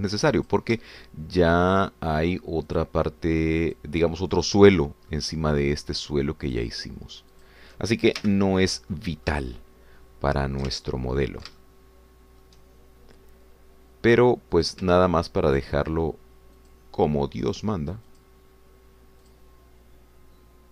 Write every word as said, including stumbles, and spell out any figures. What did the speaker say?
necesario, porque ya hay otra parte, digamos otro suelo encima de este suelo que ya hicimos. Así que no es vital para nuestro modelo. Pero pues nada más para dejarlo como Dios manda.